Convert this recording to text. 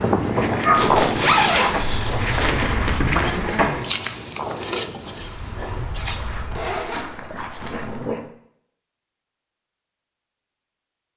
(no speech)